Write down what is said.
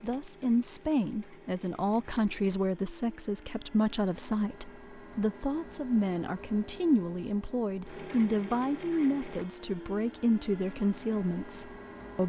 Thus in Spain, as in all countries where the sex is kept much out of sight, the thoughts of men are continually employed in devising methods to break into their concealments.